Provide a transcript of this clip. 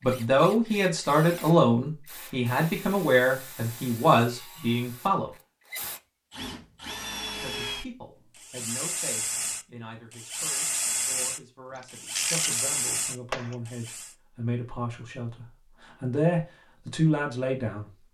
But though he had started alone, he had become aware that he was being followed. Because his people had no faith in either his courage or his veracity. Lots of brambles hung upon one hedge and made a partial shelter. And there the two lads lay down,